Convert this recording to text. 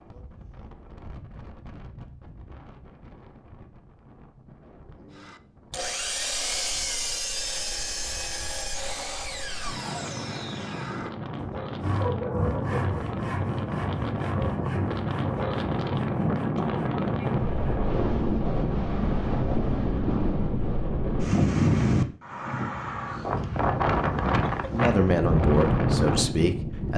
Another man on board, so to speak,